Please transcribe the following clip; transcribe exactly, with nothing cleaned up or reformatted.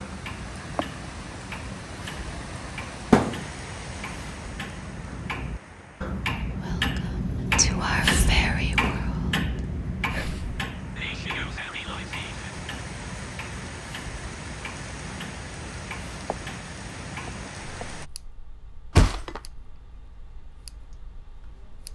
(no speech)